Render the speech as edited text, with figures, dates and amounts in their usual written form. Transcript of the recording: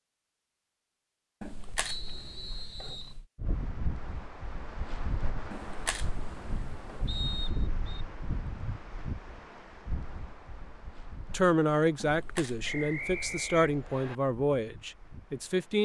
Determine our exact position and fix the starting point of our voyage. It's 15